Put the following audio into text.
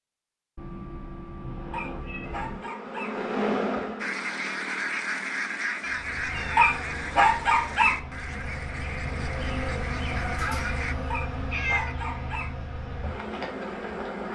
(no speech)